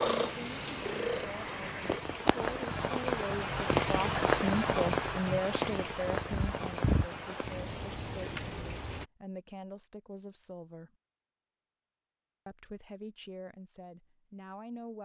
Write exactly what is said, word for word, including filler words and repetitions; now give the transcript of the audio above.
So it's in the way the clock himself, and there stood a fair clean candlestick which held six gilt candles, and the candlestick was of silver. He wept with heavy cheer, and said, Now I know well